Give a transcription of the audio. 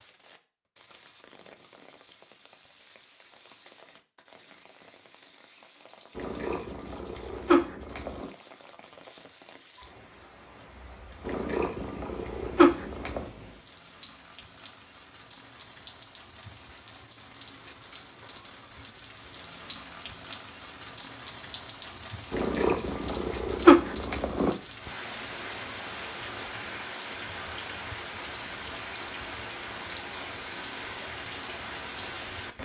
(no speech)